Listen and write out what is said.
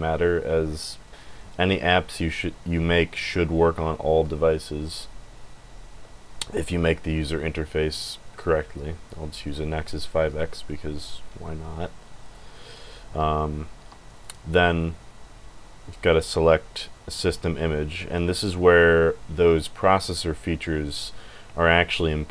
matter, as any apps you make should work on all devices if you make the user interface correctly. I'll just use a Nexus 5X because why not? Then you've got to select a system image, and this is where those processor features are actually important.